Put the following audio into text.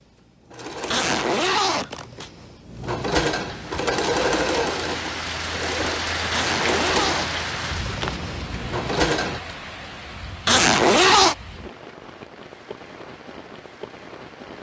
(no speech)